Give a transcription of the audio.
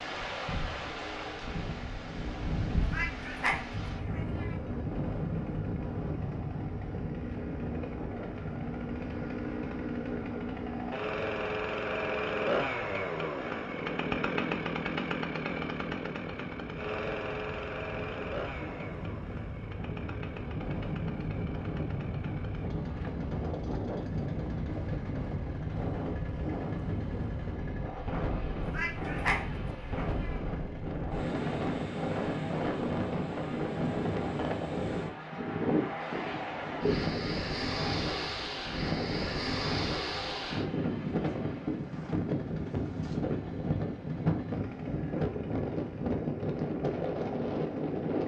(no speech)